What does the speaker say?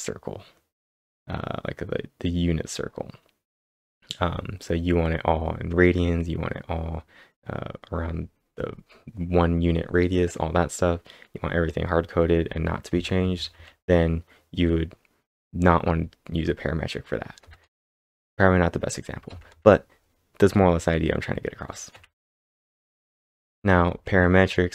circle, like the unit circle. So you want it all in radians, you want it all around the 1 unit radius, all that stuff. You want everything hard-coded and not to be changed. Then you would not want to use a parametric for that. Probably not the best example, but that's more or less the idea I'm trying to get across. Now, parametrics